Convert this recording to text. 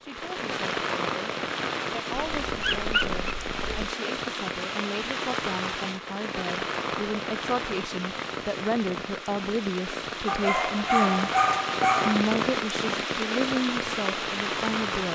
She told herself, that all this was very good, and she ate the supper and laid herself down upon the hard bed with an exaltation that rendered her oblivious to taste and feeling. And Margaret was just delivering herself of a final blow